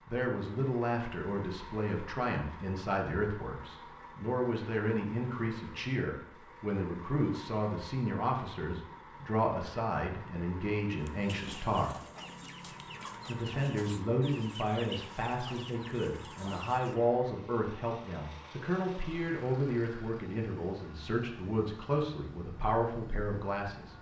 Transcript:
There was little laughter or display of triumph inside the earthworks, nor was there any increase of cheer when the recruits saw the senior officers draw aside and engage in anxious talk. The defenders loaded and fired as fast as they could, and the high walls of earth helped them. The colonel peered over the earthwork at intervals and searched the woods closely with a powerful pair of glasses.